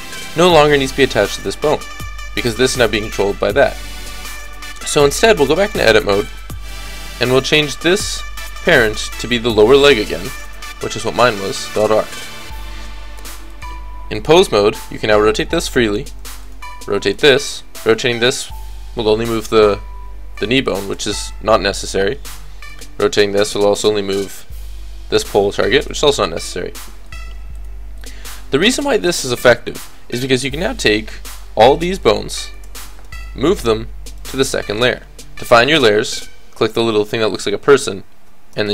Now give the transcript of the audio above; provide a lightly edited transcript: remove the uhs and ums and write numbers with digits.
no longer needs to be attached to this bone, because this is now being controlled by that. So instead, we'll go back into edit mode, and we'll change this parent to be the lower leg again, which is what mine was, .arc. In pose mode, you can now rotate this freely, rotate this. Rotating this will only move the knee bone, which is not necessary. Rotating this will also only move this pole target, which is also not necessary. The reason why this is effective is because you can now take all these bones, move them to the second layer. To find your layers, click the little thing that looks like a person,